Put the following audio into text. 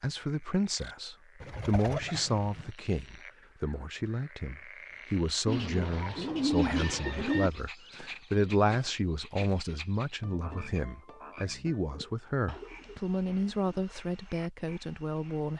As for the princess, the more she saw of the king, the more she liked him. He was so generous, so handsome and clever, that at last she was almost as much in love with him as he was with her. The gentleman in his rather threadbare coat and well-worn